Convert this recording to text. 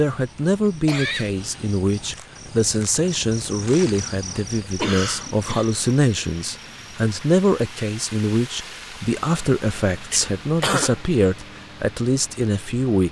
There had never been a case in which the sensations really had the vividness of hallucinations, and never a case in which the after effects had not disappeared at least in a few weeks.